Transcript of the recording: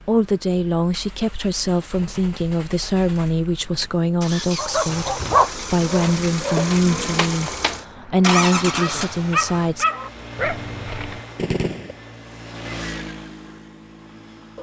All the day long she kept herself from thinking of the ceremony which was going on at Oxford, by wandering from room to room, and languidly setting aside